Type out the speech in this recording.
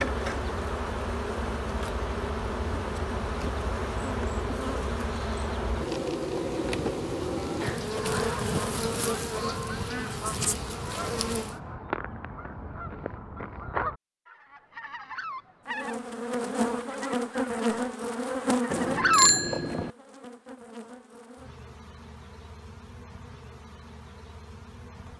(no speech)